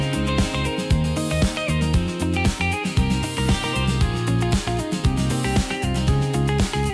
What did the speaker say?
(no speech)